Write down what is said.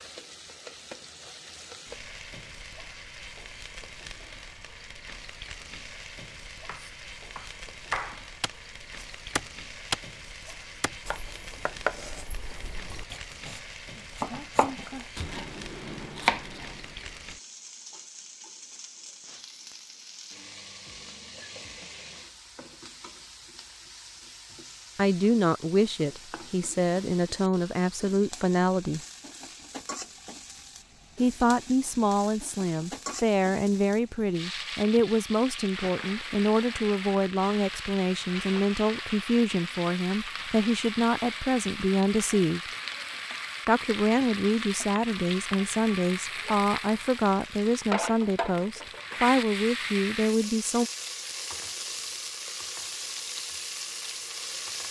I do not wish it, he said in a tone of absolute finality. He thought me small and slim, fair and very pretty, and it was most important, in order to avoid long explanations and mental confusion for him, that he should not at present be undeceived. Dr. Brand would read you Saturdays and Sundays. Ah, I forgot, there is no Sunday post. If I were with you, there would be so